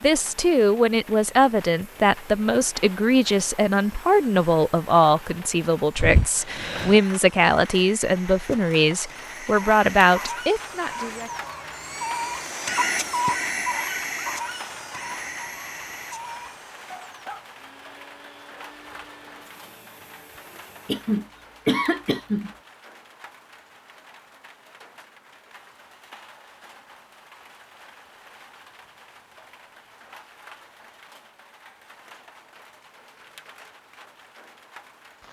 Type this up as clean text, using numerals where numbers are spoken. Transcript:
This too, when it was evident that the most egregious and unpardonable of all conceivable tricks, whimsicalities, and buffooneries were brought about, if not directly.